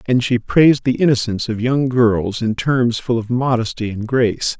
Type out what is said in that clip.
and she praised the innocence of young girls in terms full of modesty and grace.